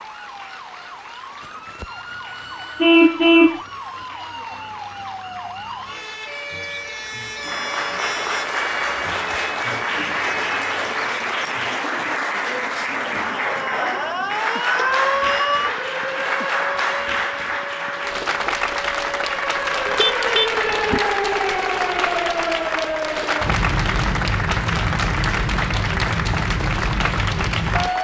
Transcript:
(no speech)